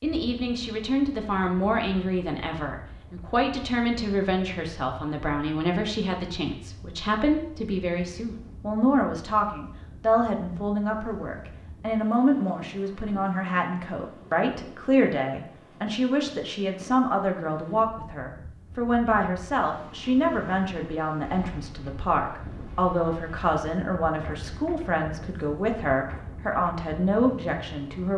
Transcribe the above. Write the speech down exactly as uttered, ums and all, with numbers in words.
In the evening, she returned to the farm more angry than ever, and quite determined to revenge herself on the brownie whenever she had the chance, which happened to be very soon. While Nora was talking, Belle had been folding up her work, and in a moment more she was putting on her hat and coat. Bright, clear day, and she wished that she had some other girl to walk with her, for when by herself, she never ventured beyond the entrance to the park, although if her cousin or one of her school friends could go with her, her aunt had no objection to her